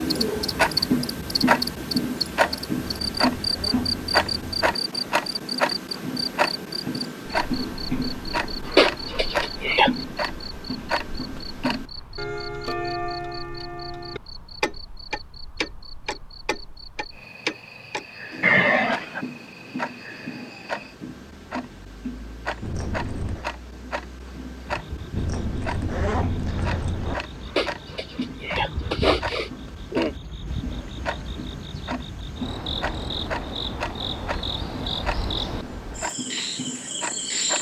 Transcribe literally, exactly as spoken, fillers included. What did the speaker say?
(no speech)